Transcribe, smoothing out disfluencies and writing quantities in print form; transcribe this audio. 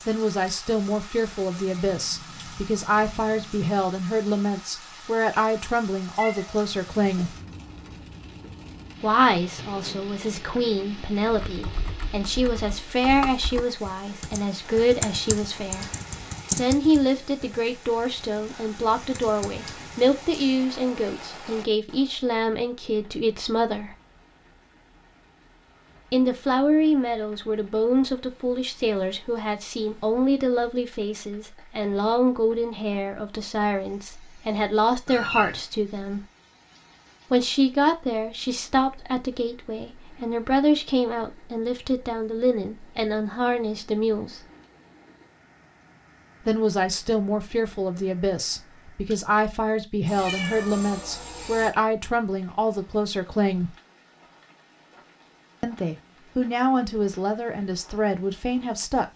Then was I still more fearful of the abyss, because I fires beheld and heard laments, whereat I trembling all the closer cling. Wise also was his queen, Penelope, and she was as fair as she was wise, and as good as she was fair. Then he lifted the great door stone, and blocked the doorway, milked the ewes and goats, and gave each lamb and kid to its mother. In the flowery meadows were the bones of the foolish sailors who had seen only the lovely faces and long golden hair of the sirens, and had lost their hearts to them. When she got there, she stopped at the gateway, and her brothers came out and lifted down the linen, and unharnessed the mules. Then was I still more fearful of the abyss, because I fires beheld and heard laments, whereat I trembling all the closer cling. Anthe, who now unto his leather and his thread would fain have stuck,